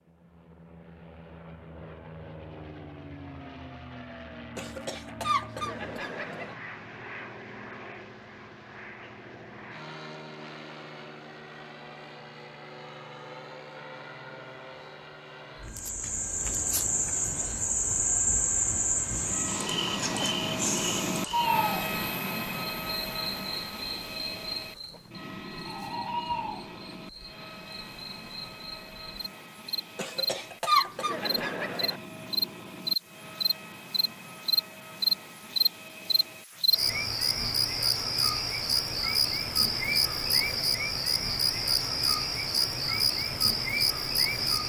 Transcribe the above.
(no speech)